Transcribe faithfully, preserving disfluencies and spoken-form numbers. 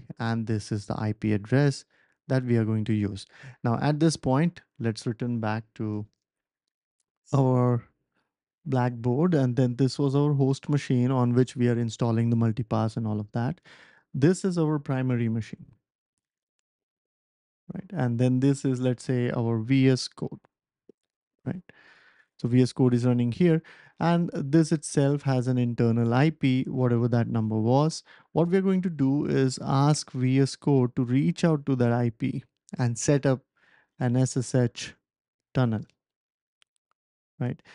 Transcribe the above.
and this is the I P address that we are going to use. Now at this point, let's return back to our Blackboard, and then this was our host machine on which we are installing the multipass and all of that. This is our primary machine, right? And then this is, let's say, our V S Code, right? So V S Code is running here, and this itself has an internal I P, whatever that number was. What we're going to do is ask V S Code to reach out to that I P and set up an S S H tunnel, right?